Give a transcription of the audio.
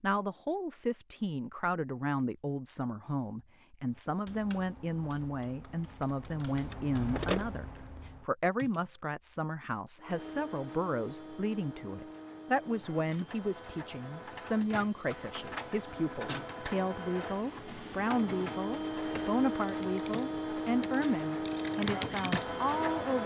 Now the whole 15 crowded around the old summer home, and some of them went in one way and some of them went in another. For every muskrat's summer house has several burrows leading to it. That was when he was teaching some young crayfishes, his pupils. Tailed Weasel, Brown Weasel, Bonaparte Weasel, and Ermine, and is found all over